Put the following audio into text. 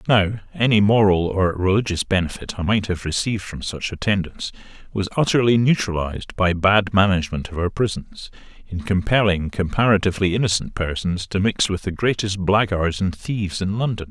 Now, any moral or religious benefit I might have received from such attendance was utterly neutralized by bad management of our prisons, in compelling comparatively innocent persons to mix with the greatest blackguards and thieves in London.